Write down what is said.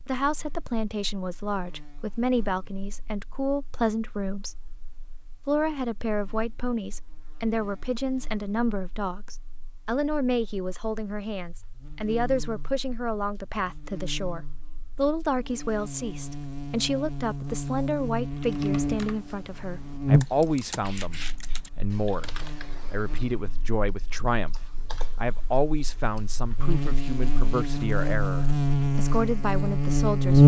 The house at the plantation was large, with many balconies and cool, pleasant rooms. Flora had a pair of white ponies, and there were pigeons and a number of dogs. Elinor Mayhew was holding her hands, and the others were pushing her along the path to the shore. The little darky's wails ceased, and she looked up at the slender white figure standing in front of her. "I've always found them, and more. I repeat it with joy, with triumph. I have always found some proof of human perversity or error." Escorted by one of the soldiers